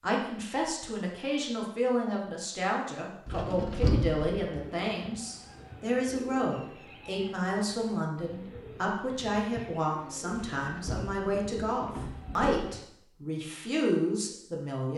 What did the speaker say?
I confess to an occasional feeling of nostalgia for old Piccadilly and the Thames. There is a road 8 miles from London, up which I have walked sometimes on my way to golf. Might refuse the $1 million.